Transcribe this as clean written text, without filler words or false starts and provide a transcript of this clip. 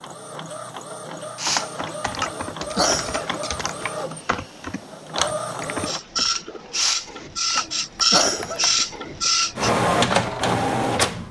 (no speech)